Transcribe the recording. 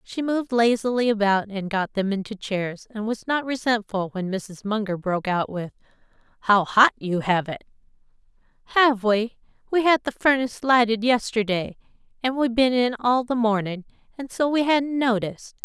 She moved lazily about and got them into chairs, and was not resentful when Mrs. Munger broke out with, "How hot you have it!" "Have we? We had the furnace lighted yesterday, and we've been in all the morning, and so we hadn't noticed.